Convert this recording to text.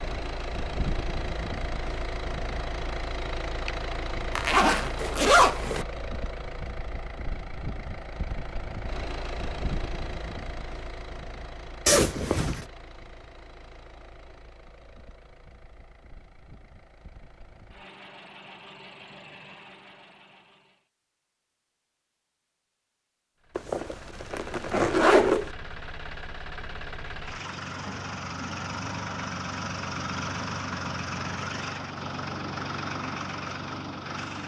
(no speech)